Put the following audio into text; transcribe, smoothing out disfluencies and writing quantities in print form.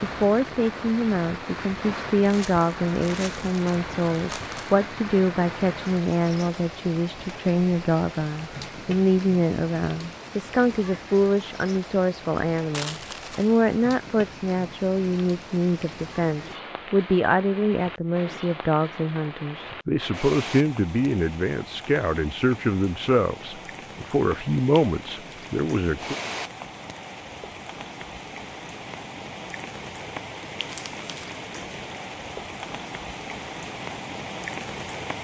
Before taking him out, you can teach the young dog when 8 or 10 months old what to do by catching an animal that you wish to train your dog on and leading it around. The skunk is a foolish, unresourceful animal, and were it not for its natural, unique means of defense, would be utterly at the mercy of dogs and hunters. They supposed him to be an advanced scout in search of themselves. For a few moments, there was a